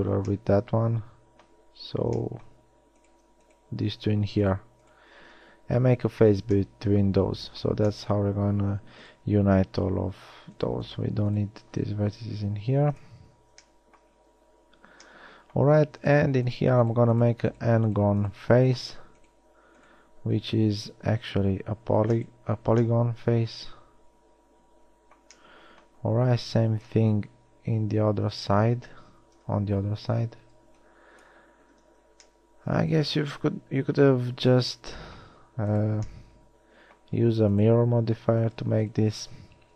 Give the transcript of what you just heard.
with that one, so these two in here, and make a face between those. So that's how we're gonna unite all of those. We don't need these vertices in here. Alright, and in here I'm gonna make an n-gon face, which is actually a polygon face. Alright, same thing in the other side, on the other side. I guess you could have just use a mirror modifier to make this,